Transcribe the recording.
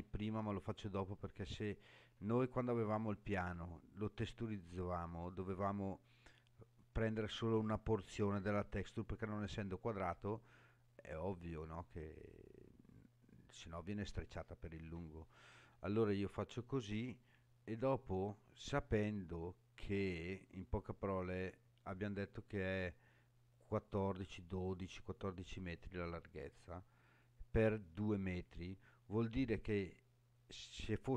prima, ma lo faccio dopo, perché se noi quando avevamo il piano lo texturizzavamo dovevamo prendere solo una porzione della texture, perché non essendo quadrato è ovvio, no, che se no viene strecciata per il lungo. Allora io faccio così, e dopo, sapendo che in poche parole abbiamo detto che è 14 metri la larghezza per 2 metri, vuol dire che se fosse